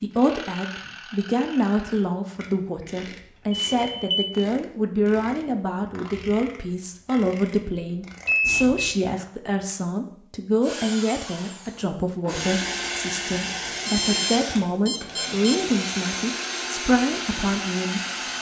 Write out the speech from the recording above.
The old egg began now to long for the water, and said that the girl would be running about with the gold piece all over the plain, so she asked her son to go and get her a drop of water. Sister, but at that moment Ring Ring Snuffy sprang upon him.